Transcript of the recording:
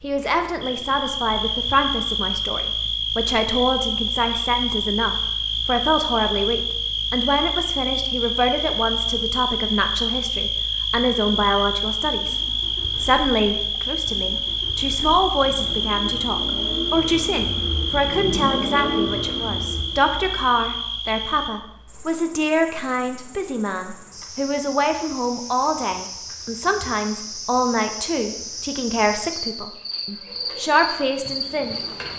He was evidently satisfied with the frankness of my story, which I told in concise sentences enough, for I felt horribly weak, and when it was finished he reverted at once to the topic of natural history and his own biological studies. Suddenly, close to me, two small voices began to talk, or to sing, for I couldn't tell exactly which it was. Dr. Carr, their papa, was a dear, kind, busy man, who was away from home all day, and sometimes all night too, taking care of sick people. Sharp-faced and thin,